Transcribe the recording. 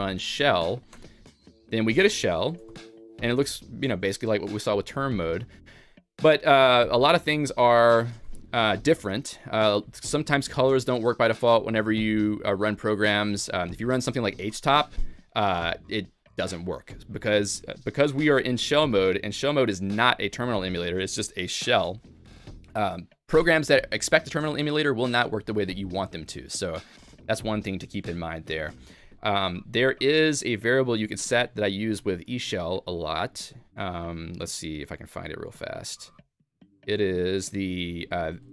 run shell, then we get a shell, and it looks, you know, basically like what we saw with term mode. But a lot of things are different. Sometimes colors don't work by default whenever you run programs. If you run something like htop, it doesn't work because we are in shell mode, and shell mode is not a terminal emulator. It's just a shell. Programs that expect a terminal emulator will not work the way that you want them to. So that's one thing to keep in mind there. There is a variable you can set that I use with eShell a lot. Let's see if I can find it real fast. It is the